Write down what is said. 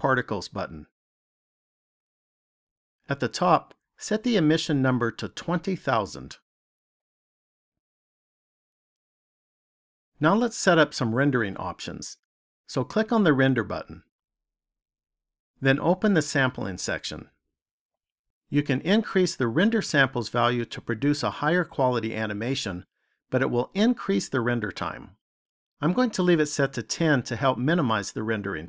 Particles button. At the top, set the emission number to 20,000. Now let's set up some rendering options. So click on the Render button. Then open the Sampling section. You can increase the render samples value to produce a higher quality animation, but it will increase the render time. I'm going to leave it set to 10 to help minimize the rendering